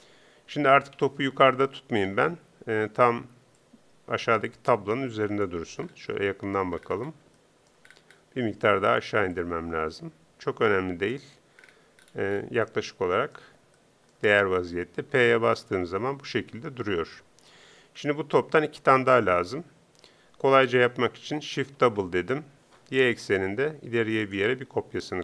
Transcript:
Şimdi artık topu yukarıda tutmayayım ben. Tam aşağıdaki tablonun üzerinde dursun. Şöyle yakından bakalım. Bir miktar daha aşağı indirmem lazım. Çok önemli değil. Yaklaşık olarak değer vaziyette. P'ye bastığım zaman bu şekilde duruyor. Şimdi bu toptan 2 tane daha lazım. Kolayca yapmak için Shift Double dedim. Y ekseninde ileriye bir yere bir kopyasını